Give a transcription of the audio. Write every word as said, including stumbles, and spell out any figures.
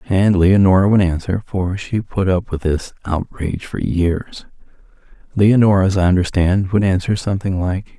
And Leonora would answer, for she put up with this outrage for years. Leonora, as I understand, would answer something like,